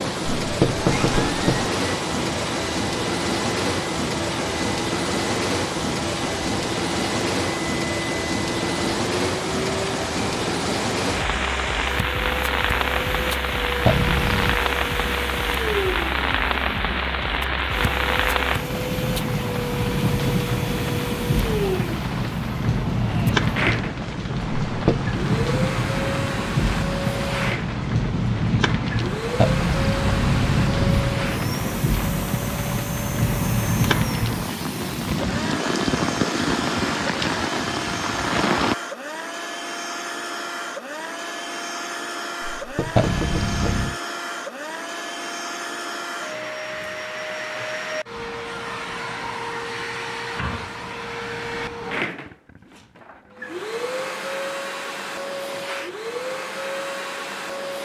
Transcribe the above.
(no speech)